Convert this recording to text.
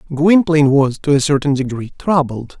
Gwynplaine was, to a certain degree, troubled.